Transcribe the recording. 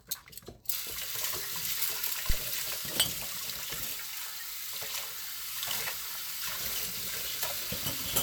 (no speech)